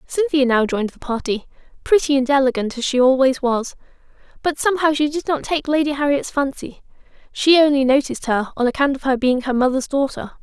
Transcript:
Cynthia now joined the party, pretty and elegant as she always was, but somehow she did not take Lady Harriet's fancy. She only noticed her on account of her being her mother's daughter.